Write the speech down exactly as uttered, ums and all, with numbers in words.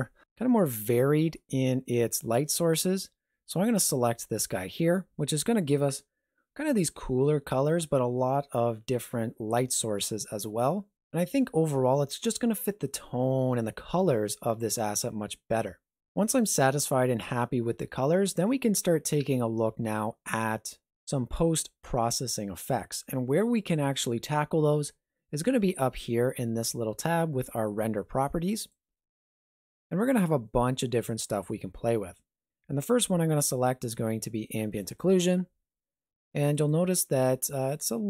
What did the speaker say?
kind of more varied in its light sources. So I'm going to select this guy here, which is going to give us kind of these cooler colors, but a lot of different light sources as well. And I think overall, it's just going to fit the tone and the colors of this asset much better. Once I'm satisfied and happy with the colors, then we can start taking a look now at some post-processing effects. And where we can actually tackle those is going to be up here in this little tab with our render properties. And we're going to have a bunch of different stuff we can play with. And the first one I'm going to select is going to be ambient occlusion. And you'll notice that uh, it's a